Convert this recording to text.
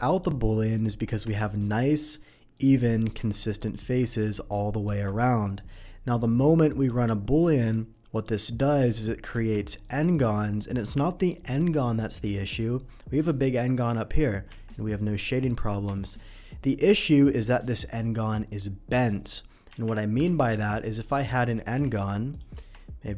out the Boolean is because we have nice, even, consistent faces all the way around. Now the moment we run a Boolean, what this does is it creates n-gons, and it's not the n-gon that's the issue. We have a big n-gon up here, and we have no shading problems. The issue is that this n-gon is bent. And what I mean by that is if I had an n-gon, maybe